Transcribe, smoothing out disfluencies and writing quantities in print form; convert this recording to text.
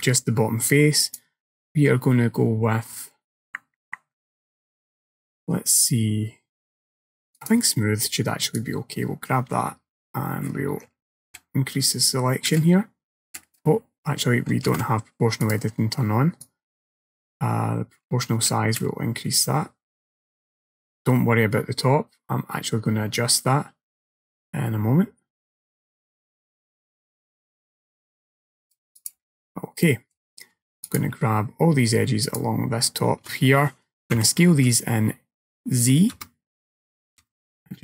just the bottom face. We are going to go with, let's see, I think smooth should actually be okay. We'll grab that and we'll increase the selection here. Oh, actually we don't have proportional editing turned on. The proportional size, we'll increase that. Don't worry about the top. I'm actually going to adjust that in a moment. Okay, I'm going to grab all these edges along this top here. I'm going to scale these in Z.